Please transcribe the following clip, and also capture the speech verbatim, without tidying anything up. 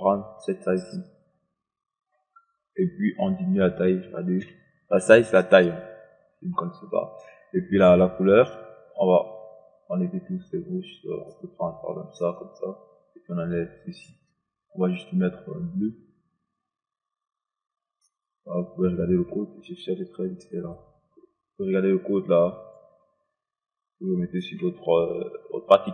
prendre cette taille-ci. Et puis on diminue la taille, je vais aller. La size, c'est la taille. Je ne connaissais pas. Et puis là, la couleur, on va enlever tous ces rouges. On peut prendre comme ça, comme ça. Et puis on enlève ceci. On va juste mettre un bleu. Là, vous pouvez regarder le code. J'ai cherché très vite fait là. Vous pouvez regarder le code là. Vous le mettez sur votre, euh, votre pratique.